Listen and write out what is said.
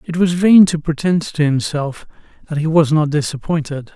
It was vain to pretend to himself that he was not disappointed.